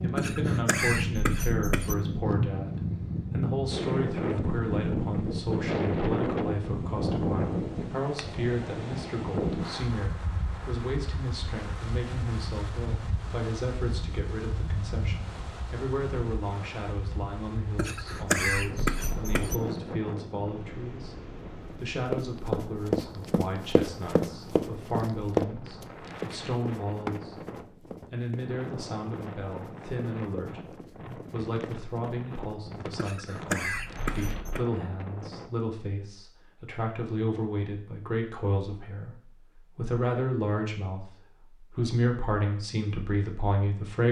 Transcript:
It must have been an unfortunate affair for his poor dad, and the whole story threw a queer light upon the social and political life of Costaguana. Charles feared that Mr. Gould, Sr., was wasting his strength and making himself ill by his efforts to get rid of the concession. Everywhere there were long shadows lying on the hills, on the roads, on the enclosed fields of olive trees. The shadows of poplars, of wide chestnuts, of farm buildings, of stone walls, and in midair the sound of a bell, thin and alert, was like the throbbing pulse of the sunset dawn. Feet, little hands, little face, attractively overweighted by great coils of hair, with a rather large mouth, whose mere parting seemed to breathe upon you the fragrance